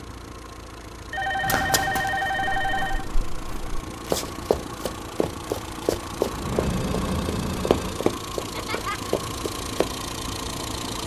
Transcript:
(no speech)